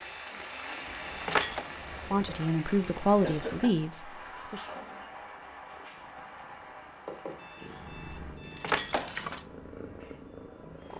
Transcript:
quantity and improve the quality of the leaves.